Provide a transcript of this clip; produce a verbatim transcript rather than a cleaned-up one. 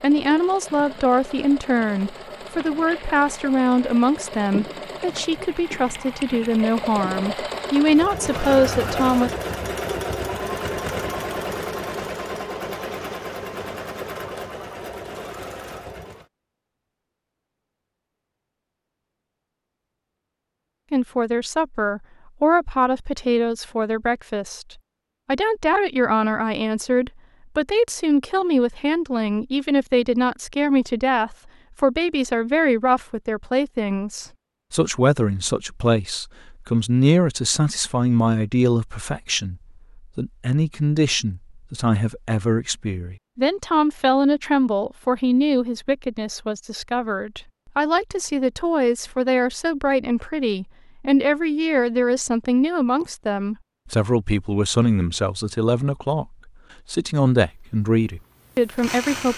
And the animals loved Dorothy in turn, for the word passed around amongst them that she could be trusted to do them no harm. You may not suppose that Tom was for their supper, or a pot of potatoes for their breakfast. "I don't doubt it, Your Honor," I answered, "but they'd soon kill me with handling, even if they did not scare me to death, for babies are very rough with their playthings." Such weather in such a place comes nearer to satisfying my ideal of perfection than any condition that I have ever experienced. Then Tom fell in a tremble, for he knew his wickedness was discovered. "I like to see the toys, for they are so bright and pretty, and every year there is something new amongst them." Several people were sunning themselves at eleven o'clock, sitting on deck and reading. From every hope